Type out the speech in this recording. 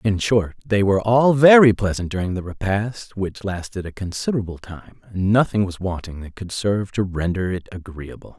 In short, they were all very pleasant during the repast, which lasted a considerable time, and nothing was wanting that could serve to render it agreeable.